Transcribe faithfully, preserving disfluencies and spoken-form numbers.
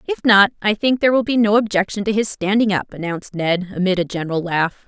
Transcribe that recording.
If not, I think there will be no objection to his standing up, announced Ned, amid a general laugh.